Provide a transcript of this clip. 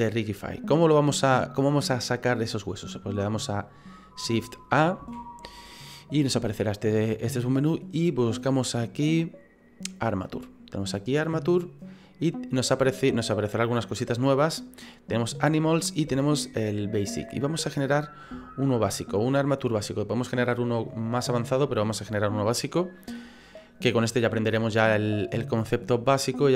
de Rigify. ¿Cómo vamos a sacar esos huesos? Pues le damos a Shift A y nos aparecerá este es un menú y buscamos aquí Armature. Tenemos aquí Armature y nos aparecerán algunas cositas nuevas. Tenemos Animals y tenemos el Basic. Y vamos a generar uno básico, un Armature básico. Podemos generar uno más avanzado, pero vamos a generar uno básico. Que con este ya aprenderemos ya el concepto básico.